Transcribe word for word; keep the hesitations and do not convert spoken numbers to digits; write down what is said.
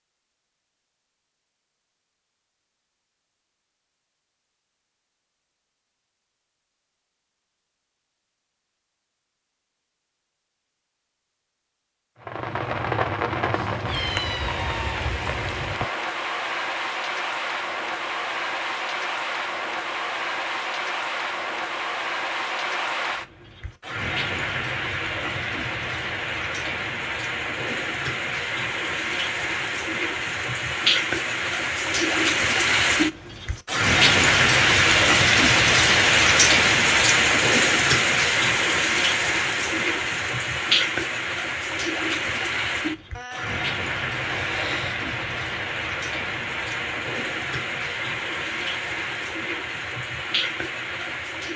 (no speech)